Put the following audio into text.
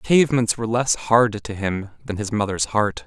Pavements were less hard to him than his mother's heart.